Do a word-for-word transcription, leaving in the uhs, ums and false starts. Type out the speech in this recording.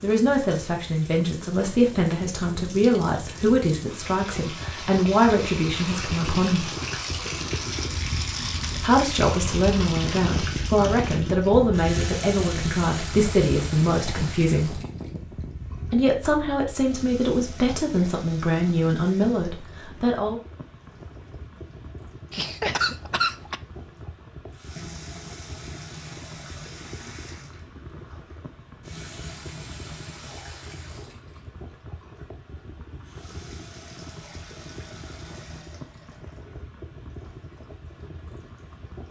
There is no satisfaction in vengeance unless the offender has time to realise who it is that strikes him and why retribution has come upon him. Hardest job was to learn my way around, for I reckon that of all the mazes that ever were contrived, this city is the most confusing. And yet somehow it seemed to me that it was better than something brand new and unmellowed. That old...